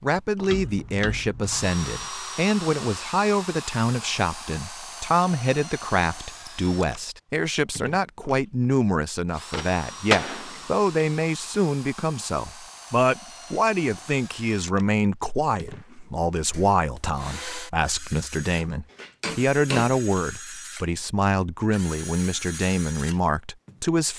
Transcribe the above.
Rapidly, the airship ascended, and when it was high over the town of Shopton, Tom headed the craft due west. Airships are not quite numerous enough for that yet, though they may soon become so. But why do you think he has remained quiet all this while, Tom? Asked Mr. Damon. He uttered not a word, but he smiled grimly when Mr. Damon remarked, "To his